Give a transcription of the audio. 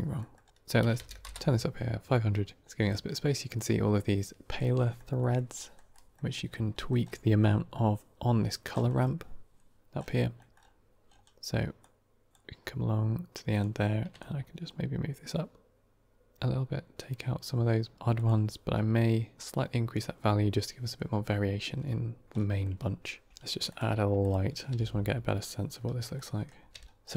wrong. So let's turn this up here, 500. It's giving us a bit of space. You can see all of these paler threads, which you can tweak the amount of on this color ramp up here. So we can come along to the end there, and I can just maybe move this up a little bit, take out some of those odd ones, but I may slightly increase that value just to give us a bit more variation in the main bunch. Let's just add a little light. I just want to get a better sense of what this looks like.